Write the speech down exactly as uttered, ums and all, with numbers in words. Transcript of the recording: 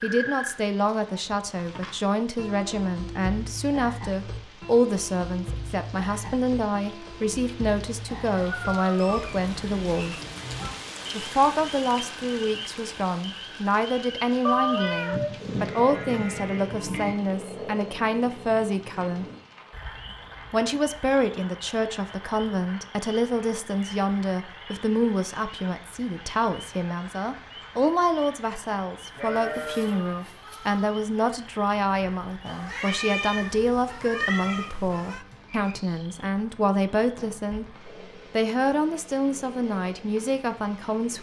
He did not stay long at the chateau, but joined his regiment, and, soon after, all the servants, except my husband and I, received notice to go, for my lord went to the wars. The fog of the last three weeks was gone, neither did any wine remain, but all things had a look of sameness, and a kind of furzy colour. When she was buried in the church of the convent, at a little distance yonder, if the moon was up you might see the towers here, mademoiselle, all my lord's vassals followed the funeral, and there was not a dry eye among them, for she had done a deal of good among the poor countenance, and, while they both listened, they heard on the stillness of the night music of uncommon